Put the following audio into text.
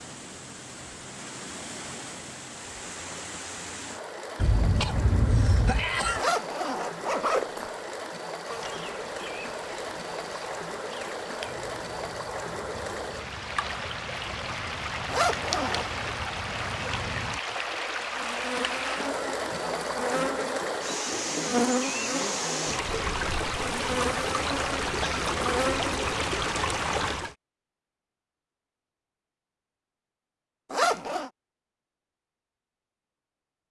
(no speech)